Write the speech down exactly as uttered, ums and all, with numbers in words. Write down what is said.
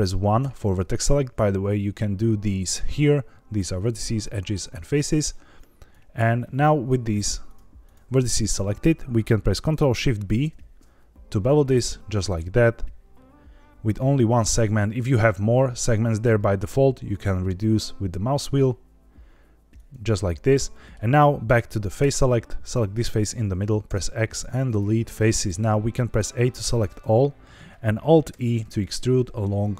Press one for vertex select. By the way, you can do these here. These are vertices, edges, and faces. And now with these vertices selected, we can press control shift B to bevel this just like that with only one segment. If you have more segments there by default, you can reduce with the mouse wheel just like this. And now back to the face select, select this face in the middle, press X and delete faces. Now we can press A to select all and Alt E to extrude along